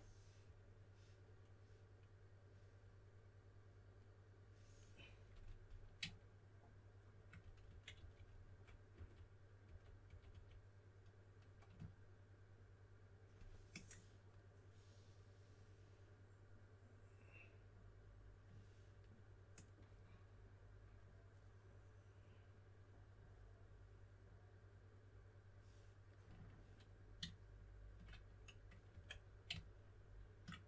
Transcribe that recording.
(no speech)